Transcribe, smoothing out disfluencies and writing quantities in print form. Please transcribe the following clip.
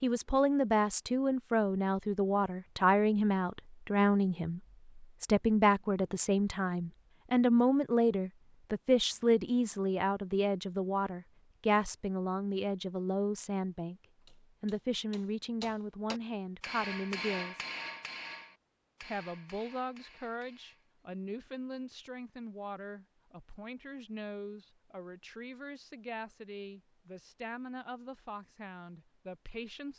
He was pulling the bass to and fro now through the water, tiring him out, drowning him, stepping backward at the same time, and a moment later the fish slid easily out of the edge of the water, gasping along the edge of a low sandbank, and the fisherman reaching down with one hand caught him in the gills. Have a bulldog's courage, a Newfoundland's strength in water, a pointer's nose, a retriever's sagacity, the stamina of the foxhound, the patience